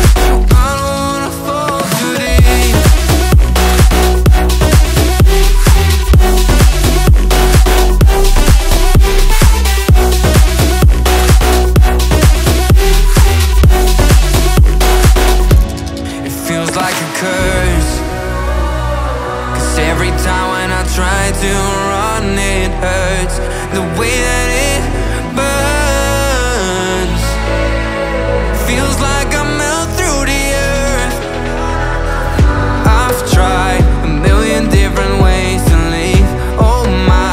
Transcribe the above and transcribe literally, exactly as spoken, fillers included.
To run, it hurts the way that it burns. Feels like I melt through the earth. I've tried a million different ways to leave. Oh my